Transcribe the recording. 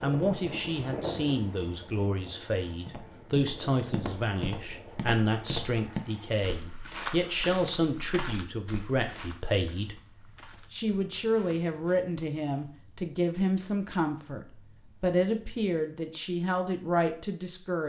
And what if she had seen those glories fade, those titles vanish, and that strength decay? Yet shall some tribute of regret be paid. She would surely have written to him to give him some comfort, but it appeared that she held it right to discourage